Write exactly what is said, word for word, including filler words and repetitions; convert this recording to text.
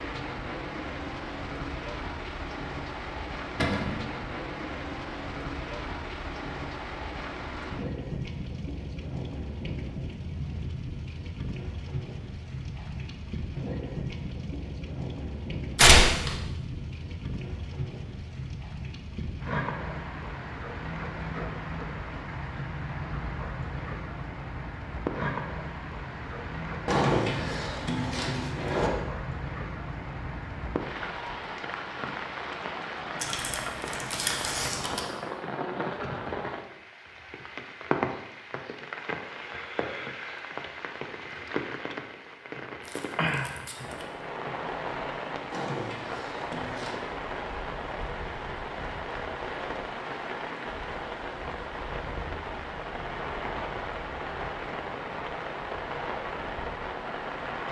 (no speech)